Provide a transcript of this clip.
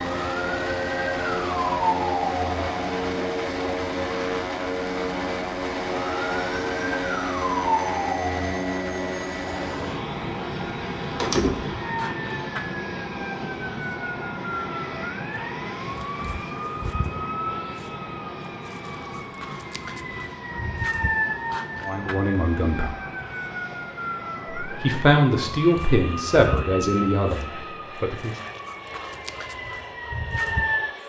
Running on gunpowder. He found the steel pin severed as in the oven, but